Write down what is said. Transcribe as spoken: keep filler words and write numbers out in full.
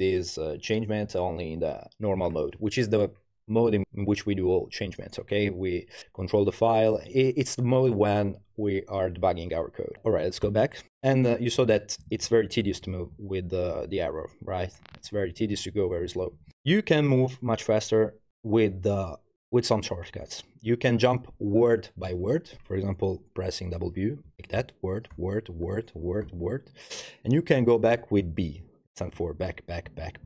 this uh, changement only in the normal mode, which is the mode in which we do all changements. Okay, we control the file. It's the mode when we are debugging our code. All right, let's go back. And uh, you saw that it's very tedious to move with the, the arrow, right? It's very tedious to go very slow. You can move much faster with the with some shortcuts. You can jump word by word, for example, pressing W like that, word, word, word, word, word. And you can go back with B, stand for back, back, back,